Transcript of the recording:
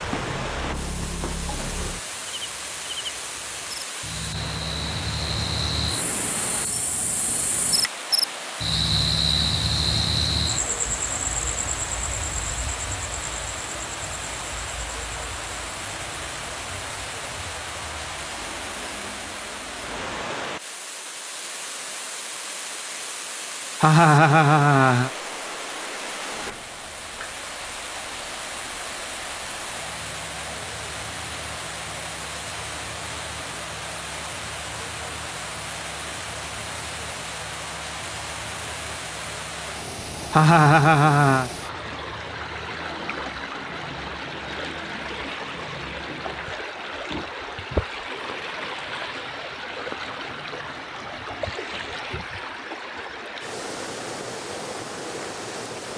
Hahaha. Hahaha.